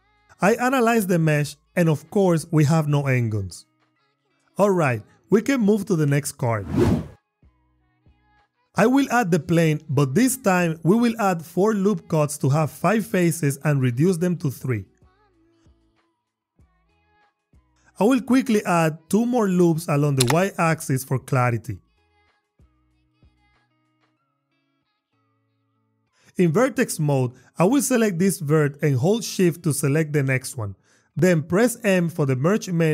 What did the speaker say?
I analyzed the mesh and of course we have no endguns. Alright, we can move to the next card. I will add the plane, but this time we will add 4 loop cuts to have 5 faces and reduce them to 3. I will quickly add 2 more loops along the y-axis for clarity. In vertex mode, I will select this vert and hold shift to select the next one. Then press M for the merge menu